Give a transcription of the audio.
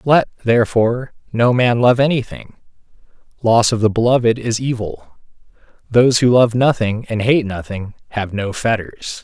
Let, therefore, no man love anything. Loss of the beloved is evil. Those who love nothing and hate nothing have no fetters.